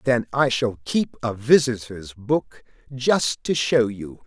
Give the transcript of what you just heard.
then I shall keep a visitor's book just to show you.